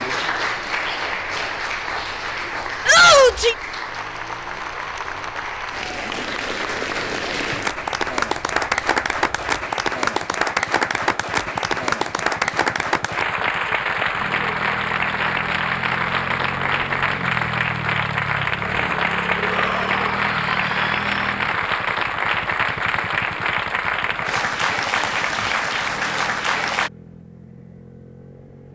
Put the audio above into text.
Oh, gee.